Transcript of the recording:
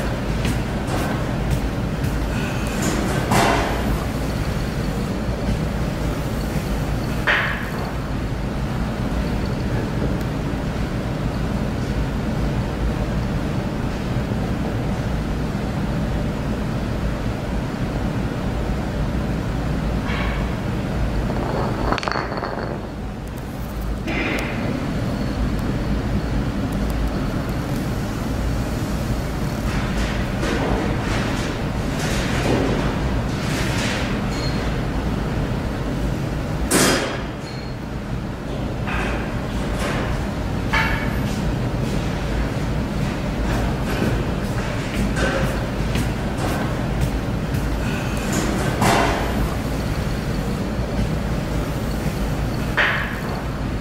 (no speech)